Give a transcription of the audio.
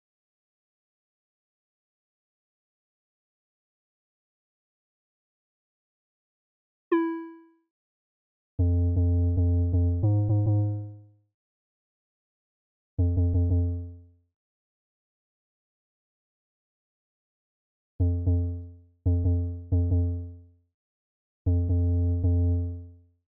(no speech)